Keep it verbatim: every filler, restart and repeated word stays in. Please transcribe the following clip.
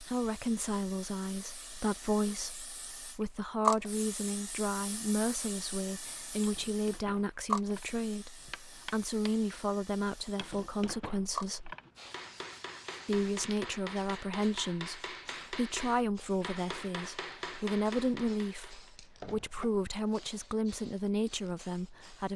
How reconcile those eyes, that voice, with the hard reasoning, dry, merciless way in which he laid down axioms of trade, and serenely followed them out to their full consequences? Serious nature of their apprehensions, he triumphed over their fears with an evident relief, which proved how much his glimpse into the nature of them had